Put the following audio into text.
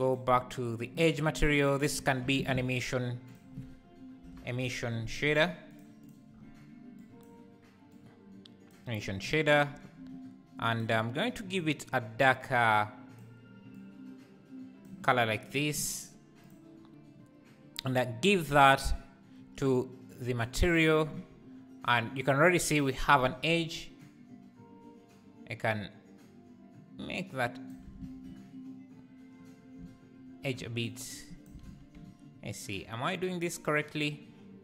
Go back to the edge material. This can be an emission shader. Emission shader, and I'm going to give it a darker color like this, and I give that to the material, and you can already see we have an edge. I can make that edge a bit. Let's see, am I doing this correctly?